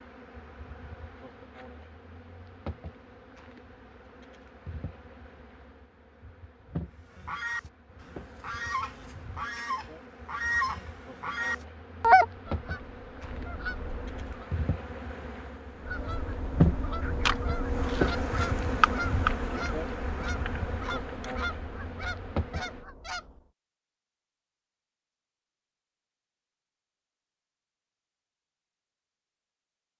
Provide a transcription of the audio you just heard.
(no speech)